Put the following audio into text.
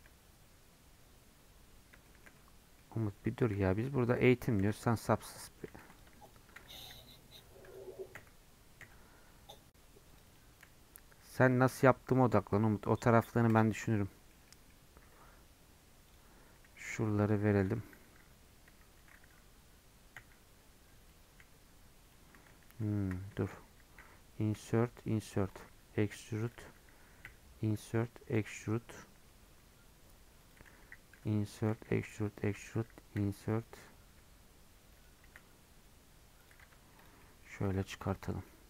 Umut bir dur ya. Biz burada eğitim diyoruz. Sen sapsız. Sen nasıl yaptığıma odaklan Umut. O taraflarını ben düşünürüm. Şuraları verelim. Dur. Insert, extrude, insert, extrude, insert, extrude, insert. Şöyle çıkartalım.